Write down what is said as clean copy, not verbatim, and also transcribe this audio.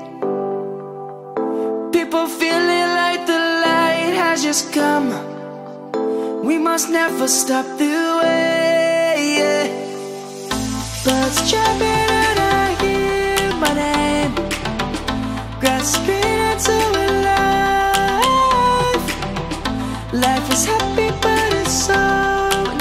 People feeling like the light has just come. We must never stop the way, yeah. Birds chirping and I hear my name, grasping into a life. Life is happy but it's so